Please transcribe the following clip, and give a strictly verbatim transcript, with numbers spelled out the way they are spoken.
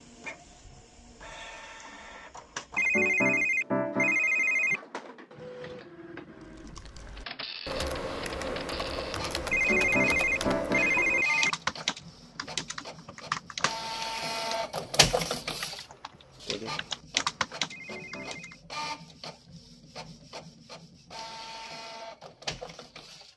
(no speech)